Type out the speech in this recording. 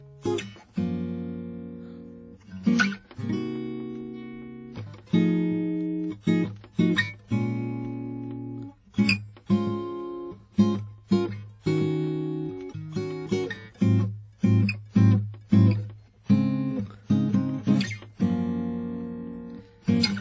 (no speech)